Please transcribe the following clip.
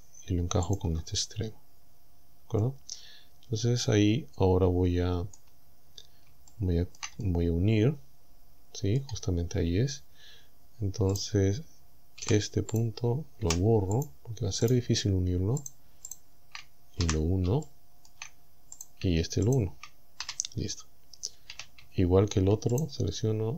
y lo encajo con este extremo, ¿de acuerdo? Entonces ahí ahora voy a unir, ¿sí? Justamente ahí es. Entonces este punto lo borro porque va a ser difícil unirlo, y lo uno, y este lo uno. Listo. Igual que el otro, selecciono